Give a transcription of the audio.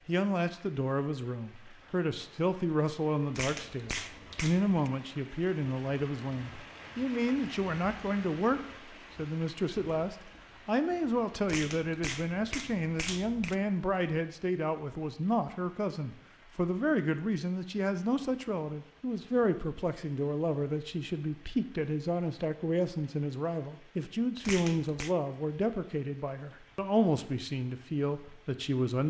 He unlatched the door of his room, heard a stealthy rustle on the dark stairs, and in a moment she appeared in the light of his lamp. "You mean that you are not going to work?" said the mistress at last. "I may as well tell you that it has been ascertained that the young man Bridehead stayed out with was not her cousin, for the very good reason that she has no such relative." It was very perplexing to her lover that she should be piqued at his honest acquiescence in his rival, if Jude's feelings of love were deprecated by her. It could almost be seen to feel that she was